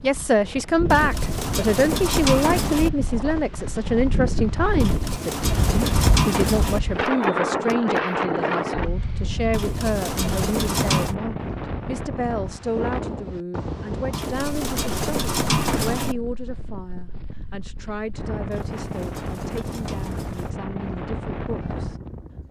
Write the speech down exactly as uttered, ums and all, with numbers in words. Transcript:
Yes, sir, she's come back, but I don't think she will like to leave Missus Lennox at such an interesting time, said Captain, who did not much approve of a stranger entering the household to share with her in her leaving care of Margaret. Mister Bell stole out of the room and went down into the study, where he ordered a fire and tried to divert his thoughts by taking down and examining the different books